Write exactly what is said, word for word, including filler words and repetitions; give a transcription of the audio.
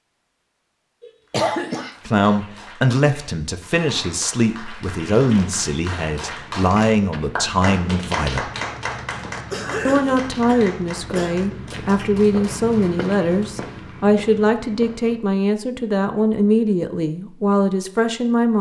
Clown, and left him to finish his sleep with his own silly head lying on the thyme and violet. You're not tired, Miss Gray, after reading so many letters. I should like to dictate my answer to that one immediately, while it is fresh in my mind.